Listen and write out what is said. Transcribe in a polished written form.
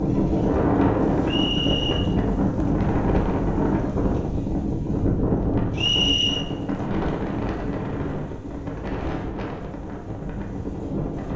(no speech)